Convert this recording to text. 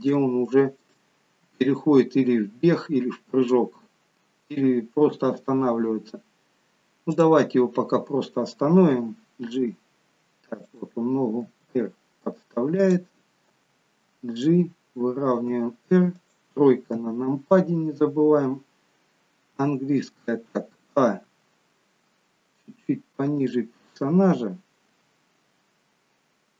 где он уже переходит или в бег, или в прыжок, или просто останавливается. Ну, давайте его пока просто остановим. G. Так, вот он ногу R подставляет. G. Выравниваем R. Тройка на нампаде, не забываем. Английская так. А. Чуть-чуть пониже персонажа.